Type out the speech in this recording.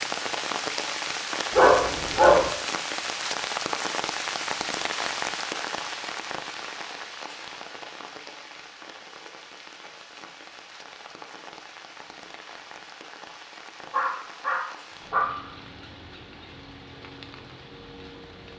(no speech)